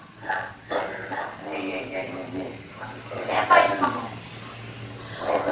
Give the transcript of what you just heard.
(no speech)